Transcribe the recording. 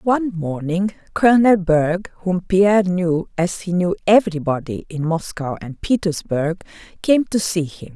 One morning, Colonel Berg, whom Pierre knew as he knew everybody in Moscow and Petersburg, came to see him.